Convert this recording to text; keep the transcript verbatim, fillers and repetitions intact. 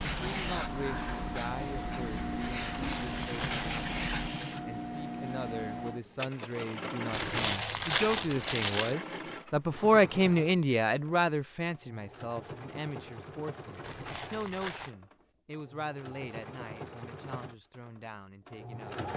Do not wish to die your first beyond this earthly sun, and seek another where the sun's rays do not come. The joke of the thing was that before I came to India I'd rather fancied myself as an amateur sportsman. No notion it was rather late at night when the challenge was thrown down and taken up.